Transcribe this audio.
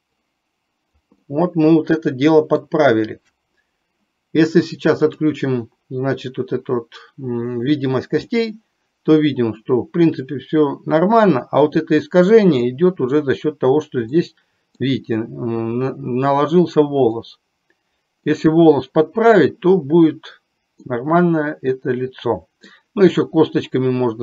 Вот мы вот это дело подправили. Если сейчас отключим, значит, вот эту вот видимость костей, то видим, что в принципе все нормально, а вот это искажение идет уже за счет того, что здесь, видите, наложился волос. Если волос подправить, то будет нормальное это лицо. Ну, еще косточками можно